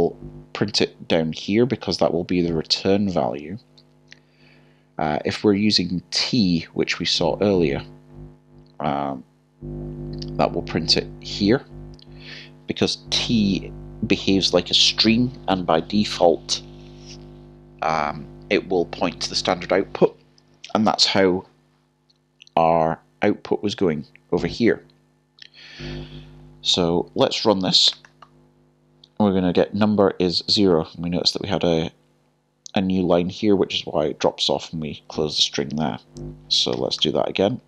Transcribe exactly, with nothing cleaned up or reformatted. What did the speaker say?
We'll print it down here because that will be the return value. Uh, if we're using T, which we saw earlier, um, that will print it here, because T behaves like a stream, and by default um, it will point to the standard output, and that's how our output was going over here. So let's run this. We're going to get number is zero. We notice that we had a, a new line here, which is why it drops off and we close the string there. So let's do that again.